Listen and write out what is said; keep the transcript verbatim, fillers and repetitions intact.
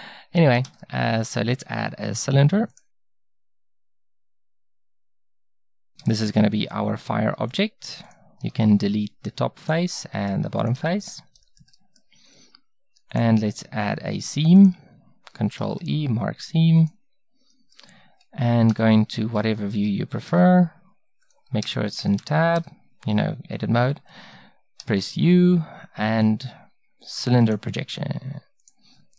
Anyway, uh, so let's add a cylinder. This is going to be our fire object. You can delete the top face and the bottom face. And let's add a seam. Control E, mark seam. And go into whatever view you prefer. Make sure it's in tab, you know, edit mode. Press U and cylinder projection.